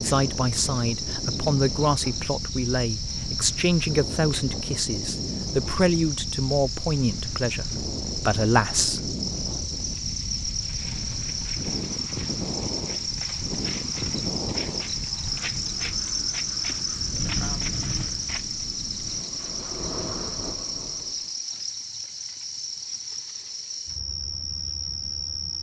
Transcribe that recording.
Side by side, upon the grassy plot we lay, exchanging 1,000 kisses, the prelude to more poignant pleasure. But alas!